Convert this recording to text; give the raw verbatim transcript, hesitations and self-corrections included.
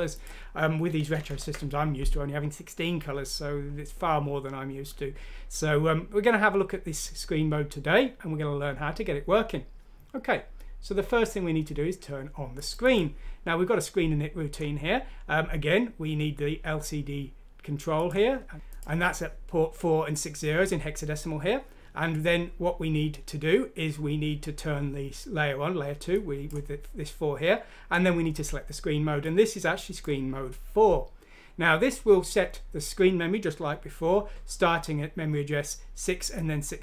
Um, with these retro systems, I'm used to only having sixteen colours, so it's far more than I'm used to. So um, we're going to have a look at this screen mode today, and we're going to learn how to get it working. Okay, so the first thing we need to do is turn on the screen. Now we've got a screen init routine here. Um, again, we need the L C D control here, and that's at port four and six zeros in hexadecimal here. And then what we need to do is we need to turn the layer on, layer two, we, with the, this four here, and then we need to select the screen mode, and this is actually screen mode four. Now this will set the screen memory just like before, starting at memory address six and then six